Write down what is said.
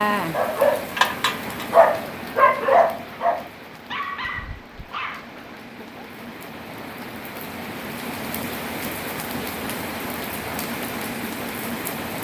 (no speech)